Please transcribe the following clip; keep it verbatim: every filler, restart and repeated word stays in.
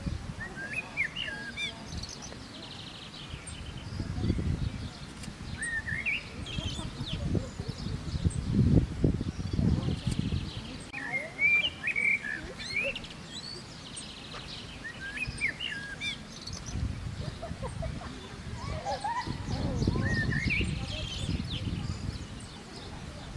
(no speech)